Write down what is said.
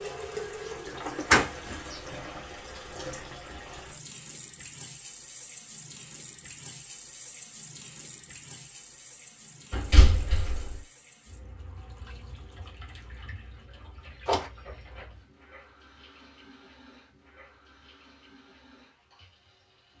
(no speech)